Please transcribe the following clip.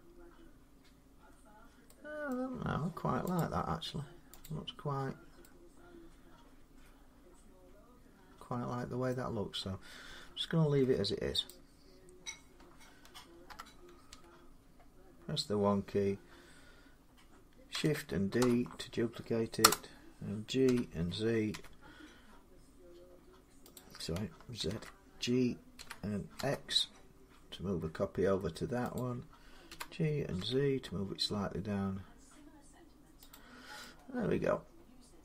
I don't know, I quite like that actually. Looks quite like the way that looks, so I'm just going to leave it as it is. Press the 1 key, Shift and D to duplicate it, and G and Z, sorry, Z, G and X to move a copy over to that one, G and Z to move it slightly down. There we go.